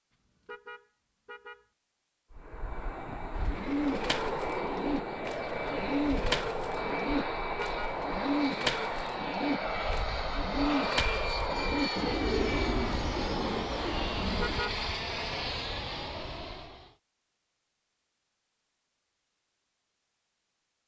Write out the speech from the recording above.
(no speech)